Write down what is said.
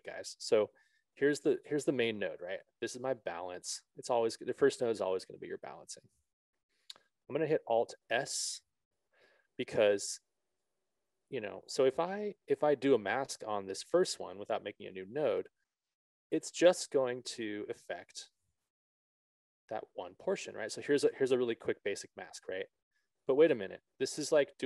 guys. So here's the main node, right? This is my balance. It's always, the first node is always going to be your balancing. I'm going to hit Alt S because, you know, so if I do a mask on this first one without making a new node, it's just going to affect that one portion, right? So here's a really quick basic mask, right? But wait a minute, this is like